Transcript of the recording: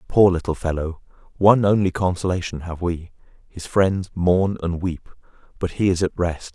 Poor little fellow, one only consolation have we, his friends mourn and weep, but he is at rest,